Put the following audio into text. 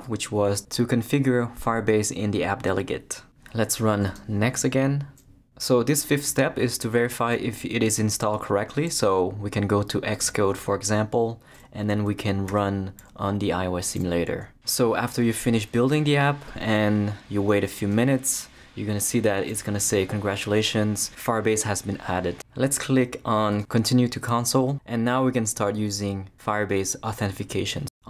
which was to configure Firebase in the app delegate. Let's run next again. So this fifth step is to verify if it is installed correctly. So we can go to Xcode, for example, and then we can run on the iOS simulator. So after you finish building the app and you wait a few minutes, you're going to see that it's going to say, congratulations, Firebase has been added. Let's click on continue to console, and now we can start using Firebase authentication.